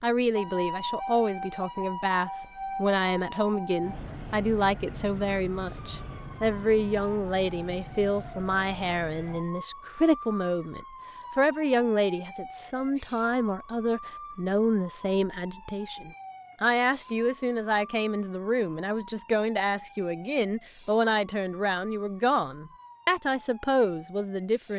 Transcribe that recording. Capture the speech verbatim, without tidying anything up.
I really believe I shall always be talking of Bath when I am at home again. I do like it so very much. Every young lady may feel for my heroine in this critical moment, for every young lady has at some time or other known the same agitation. I asked you as soon as I came into the room, and I was just going to ask you again, but when I turned round you were gone. That, I suppose, was the difference